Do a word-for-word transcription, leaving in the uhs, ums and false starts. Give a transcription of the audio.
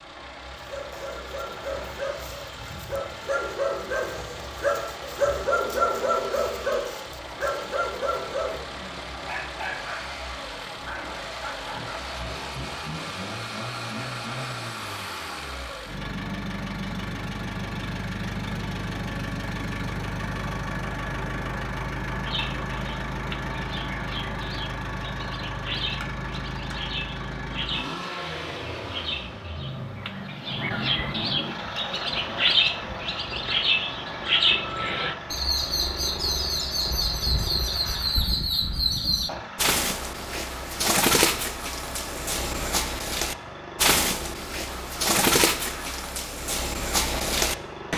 (no speech)